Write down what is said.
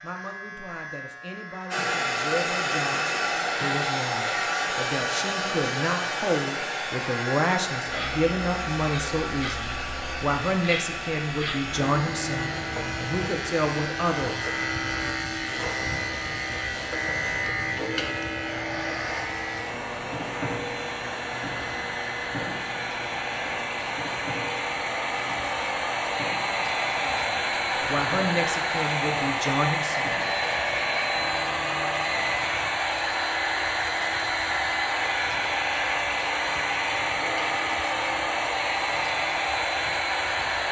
My mother replied that if anybody could deserve a job, it was Nana, but that she could not hold with the rashness of giving up money so easily, while her next of kin would be John himself, and who could tell what others. While her next of kin would be John himself.